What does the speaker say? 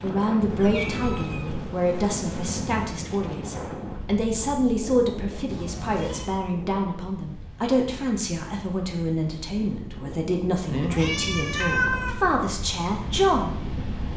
Around the brave tiger lily were a dozen of his stoutest warriors, and they suddenly saw the perfidious pirates bearing down upon them. I don't fancy I ever went to an entertainment where they did nothing but drink tea and talk. Father's chair, John!